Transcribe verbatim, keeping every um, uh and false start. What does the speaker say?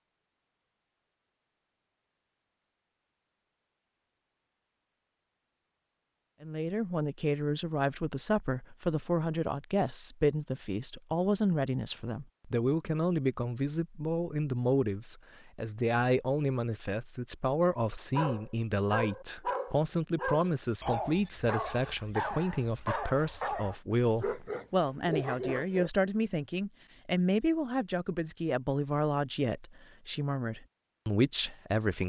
And later, when the caterers arrived with the supper for the four hundred odd guests bidden to the feast, all was in readiness for them. The will can only become visible in the motives, as the eye only manifests its power of seeing in the light. Constantly promises complete satisfaction, the quenching of the thirst of will. Well, anyhow, dear, you have started me thinking, and maybe we'll have Jockobinski at Bolivar Lodge yet, she murmured. On which everything